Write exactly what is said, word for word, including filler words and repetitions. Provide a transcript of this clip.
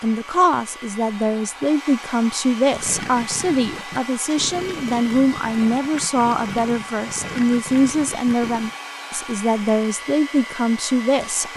And the cause is that there is lately come to this, our city, a physician than whom I never saw a better versed in diseases and their remedies, is that there is lately come to this,